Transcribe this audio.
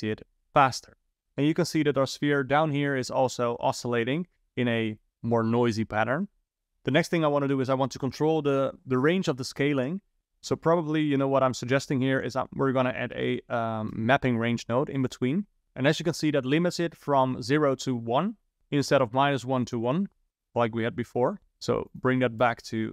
it faster. And you can see that our sphere down here is also oscillating in a more noisy pattern. The next thing I want to do is I want to control the range of the scaling. So probably, you know, what I'm suggesting here is that we're going to add a mapping range node in between. And as you can see, that limits it from 0 to 1 instead of -1 to 1, like we had before. So bring that back to